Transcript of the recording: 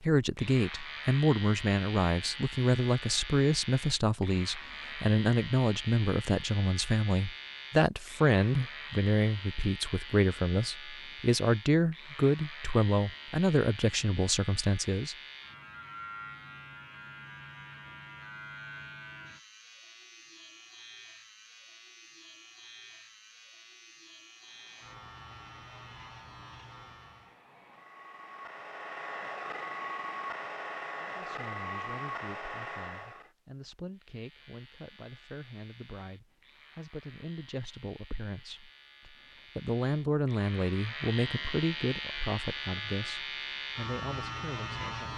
carriage at the gate, and Mortimer's man arrives, looking rather like a spurious Mephistopheles and an unacknowledged member of that gentleman's family. That friend, Veneering repeats with greater firmness, is our dear, good Twemlow. Another objectionable circumstance is, the ceremony is rather grouped and firm, and the splendid cake, when cut by the fair hand of the bride, has but an indigestible appearance. That the landlord and landlady will make a pretty good profit out of this, and they almost carry themselves out.